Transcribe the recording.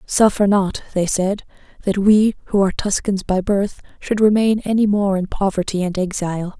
"Suffer not," they said, "that we, who are Tuscans by birth, should remain any more in poverty and exile.